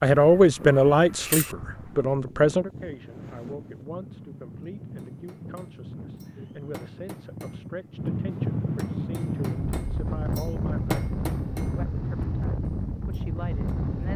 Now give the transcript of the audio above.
I had always been a light sleeper, but on the present occasion I woke at once to complete and acute consciousness, and with a sense of stretched attention which seemed to intensify all my faculties. Weapon her time, which she lighted, and then